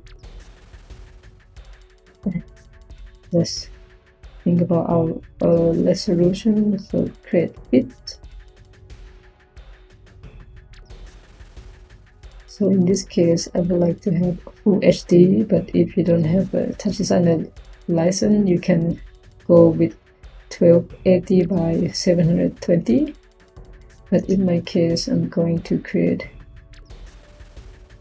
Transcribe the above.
Just think about our less solution, so create fit. So in this case, I would like to have full HD, but if you don't have a touch designer license, you can go with 1280 by 720. But in my case, I'm going to create